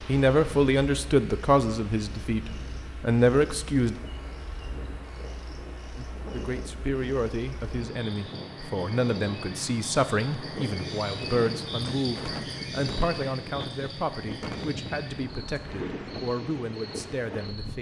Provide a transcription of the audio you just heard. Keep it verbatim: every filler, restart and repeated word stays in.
He never fully understood the causes of his defeat, and never excused the great superiority of his enemy, for none of them could see suffering, even wild birds, unmoved, and partly on account of their property, which had to be protected, or ruin would stare them in the face.